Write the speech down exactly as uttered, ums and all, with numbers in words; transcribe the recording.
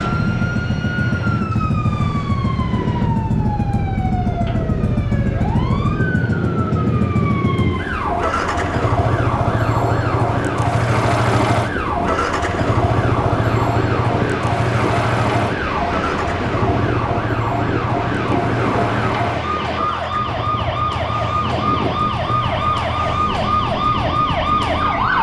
(no speech)